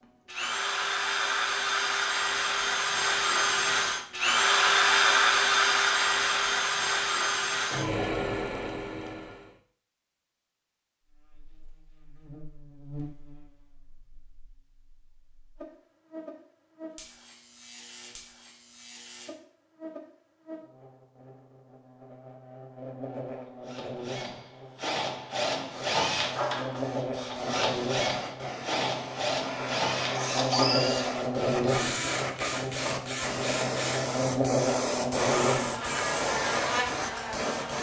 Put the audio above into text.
(no speech)